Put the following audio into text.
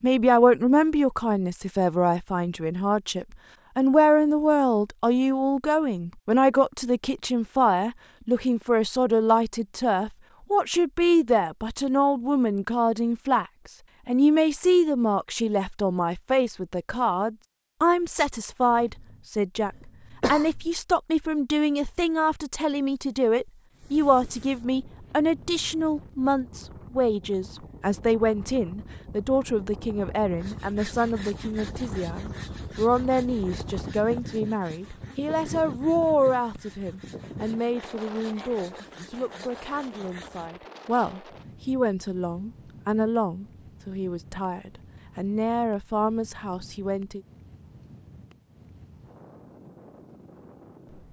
Maybe I won't remember your kindness if ever I find you in hardship. And where in the world are you all going?" When I got to the kitchen fire, looking for a sod of lighted turf, what should be there but an old woman carding flax. And you may see the mark she left on my face with the cards." "I'm satisfied," said Jack, "and if you stop me from doing a thing after telling me to do it, you are to give me an additional month's wages." As they went in, the daughter of the King of Erin and the son of the King of Tisean were on their knees just going to be married. He let a roar out of him and made for the room door to look for a candle inside. Well, he went along and along till he was tired, and ne'er a farmer's house he went in.